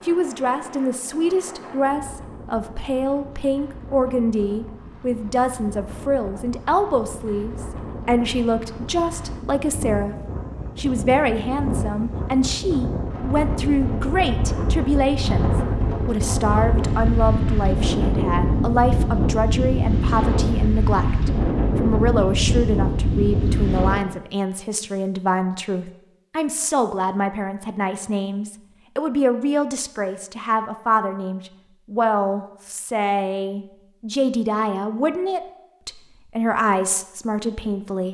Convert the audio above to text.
She was dressed in the sweetest dress of pale pink organdy with dozens of frills and elbow sleeves, and she looked just like a seraph. She was very handsome, and she went through great tribulations. What a starved, unloved life she had had, a life of drudgery and poverty and neglect. For Marilla was shrewd enough to read between the lines of Anne's history and divine truth. I'm so glad my parents had nice names. It would be a real disgrace to have a father named, well, say, Jedediah, wouldn't it? And her eyes smarted painfully.